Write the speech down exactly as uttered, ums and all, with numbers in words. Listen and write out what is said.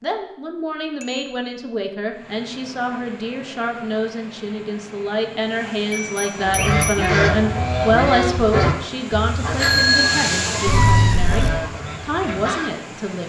Then, one morning, the maid went in to wake her, and she saw her dear sharp nose and chin against the light, and her hands like that in front of her, and, well, I suppose she'd gone to play things in heaven, with Cousin Mary. Time, wasn't it, to live